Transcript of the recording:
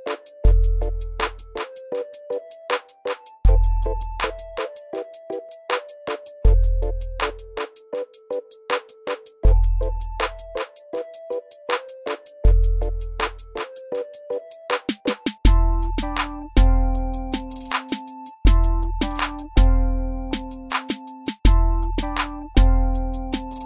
(no speech)